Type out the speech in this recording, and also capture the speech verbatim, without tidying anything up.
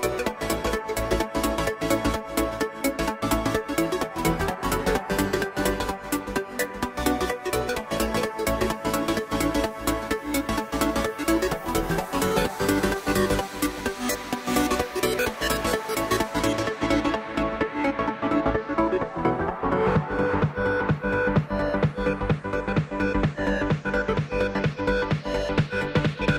(no speech)